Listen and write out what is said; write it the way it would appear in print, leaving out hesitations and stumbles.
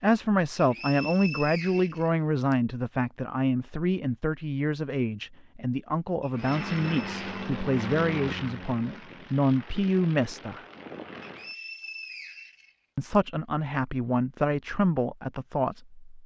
As for myself, I am only gradually growing resigned to the fact that I am 33 years of age, and the uncle of a bouncing niece who plays variations upon Non più mesta, and such an unhappy one that I tremble at the thought.